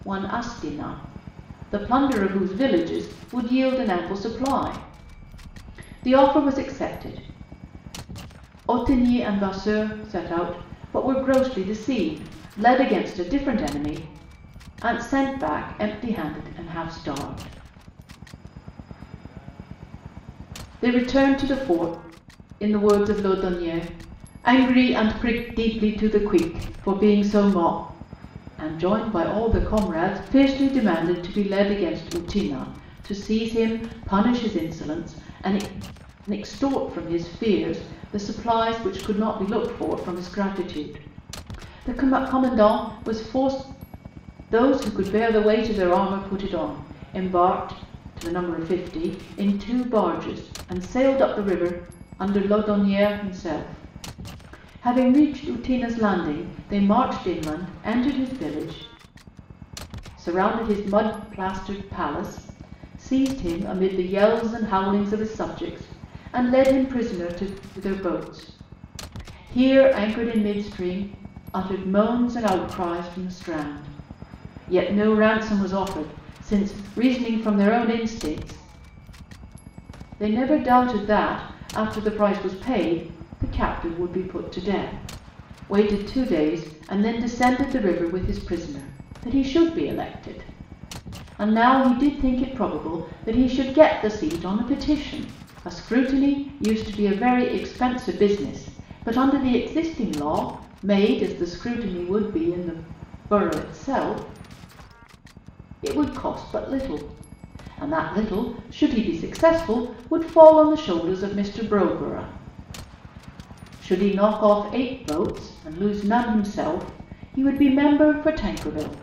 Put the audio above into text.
one Astina, the plunder of whose villages would yield an ample supply. The offer was accepted. Ottigny and Vasseur set out, but were grossly deceived, led against a different enemy, and sent back empty-handed and half-starved. They returned to the fort, in the words of Laudonnière, angry and pricked deeply to the quick for being so mocked, and joined by all their comrades, fiercely demanded to be led against Outina, to seize him, punish his insolence, and extort from his fears the supplies which could not be looked for from his gratitude. The commandant was forced those who could bear the weight of their armour put it on, embarked, to the number of 50, in 2 barges, and sailed up the river under Laudonnière himself. Having reached Outina's landing, they marched inland, entered his village, surrounded his mud-plastered palace, seized him amid the yells and howlings of his subjects, and led him prisoner to their boats. Here, anchored in midstream, uttered moans and outcries from the strand. Yet no ransom was offered, since, reasoning from their own instincts, they never doubted that, after the price was paid, the captive would be put to death, waited 2 days, and then descended the river with his prisoner, that he should be elected. And now he did think it probable that he should get the seat on a petition. A scrutiny used to be a very expensive business, but under the existing law, made as the scrutiny would be in the borough itself, it would cost but little, and that little, should he be successful, would fall on the shoulders of Mr. Browborough. Should he knock off 8 votes and lose none himself, he would be member for Tankerville,